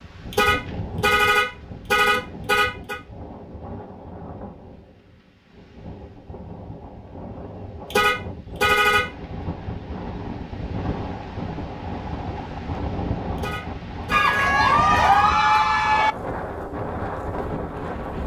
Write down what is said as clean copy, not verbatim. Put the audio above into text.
(no speech)